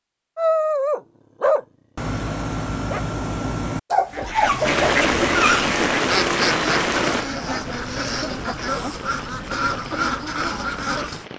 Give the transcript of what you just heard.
(no speech)